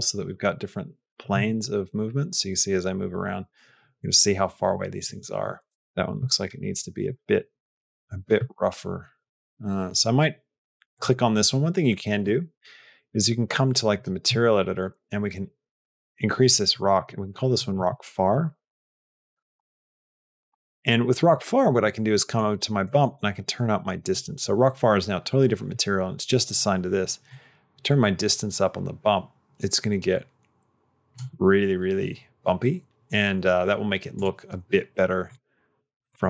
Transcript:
so that we've got different planes of movement. So you see as I move around, you can see how far away these things are. That one looks like it needs to be a bit rougher. So I might click on this one. One thing you can do is you can come to like the material editor and we can increase this rock, and we can call this one rock far. And with rock far, what I can do is come out to my bump and I can turn up my distance. So rock far is now a totally different material and it's just assigned to this. Turn my distance up on the bump, it's going to get really, really bumpy, and that will make it look a bit better from